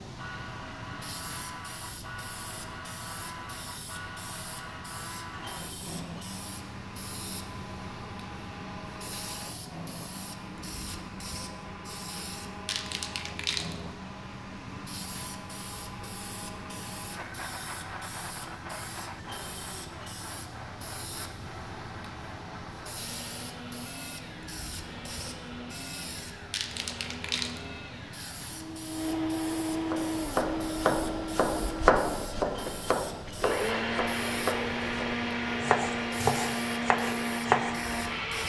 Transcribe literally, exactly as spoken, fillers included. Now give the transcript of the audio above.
(no speech)